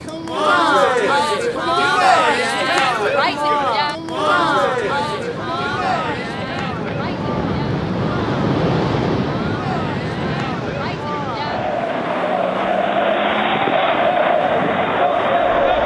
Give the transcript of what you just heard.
Come on! Come on!